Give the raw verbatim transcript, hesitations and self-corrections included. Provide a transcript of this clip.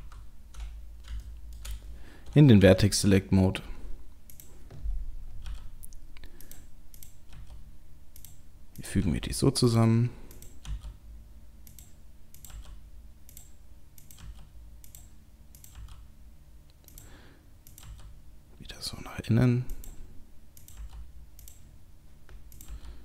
in den Vertex Select Mode. Hier fügen wir die so zusammen. Wieder so nach innen.